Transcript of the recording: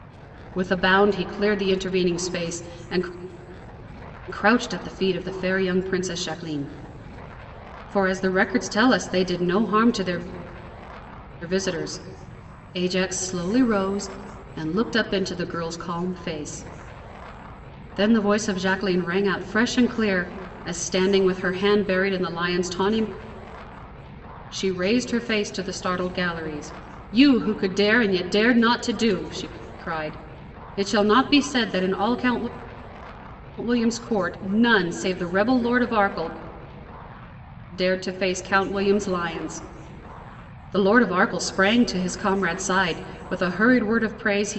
With a bound, he cleared the intervening space and crouched at the feet of the fair young Princess Jacqueline. For as the records tell us, they did no harm to their visitors. Ajax slowly rose and looked up into the girl's calm face. Then the voice of Jacqueline rang out fresh and clear, as standing with her hand buried in the lion's tawny, she raised her face to the startled galleries. "You who could dare and yet dared not to do," she cried. "It shall not be said that in all Count William's court, none save the rebel Lord of Arkle dared to face Count William's lions." The Lord of Arkle sprang to his comrade's side. With a hurried word of praise,